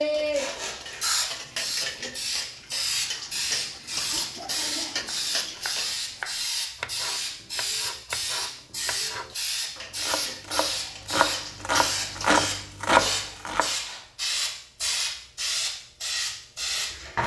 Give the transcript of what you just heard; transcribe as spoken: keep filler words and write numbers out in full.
(no speech)